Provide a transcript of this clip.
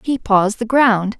He paws the ground.